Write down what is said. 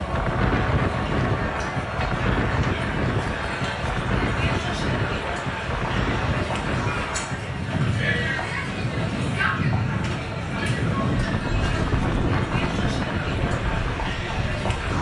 (no speech)